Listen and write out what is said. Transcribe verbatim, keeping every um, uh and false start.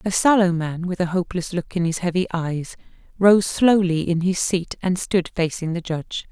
A sallow man with a hopeless look in his heavy eyes rose slowly in his seat and stood facing the judge.